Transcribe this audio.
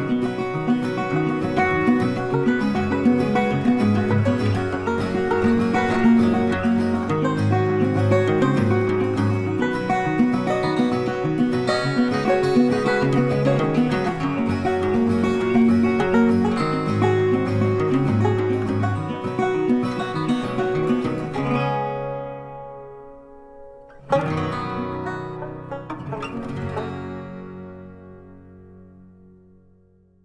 (no speech)